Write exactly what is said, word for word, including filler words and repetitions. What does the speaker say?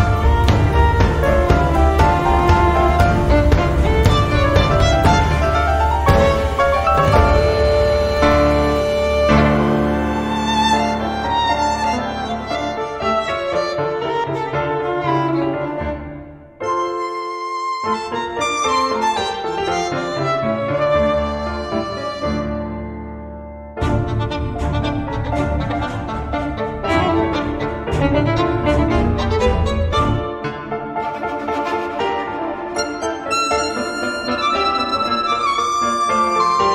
(no speech)